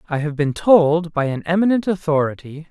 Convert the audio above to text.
I have been told by an eminent authority